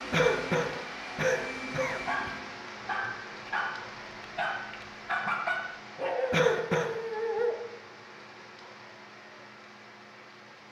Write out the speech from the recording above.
(no speech)